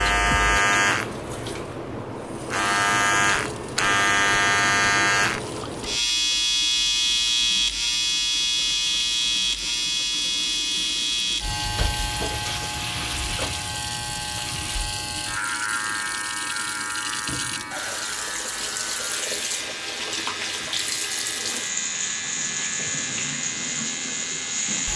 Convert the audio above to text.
(no speech)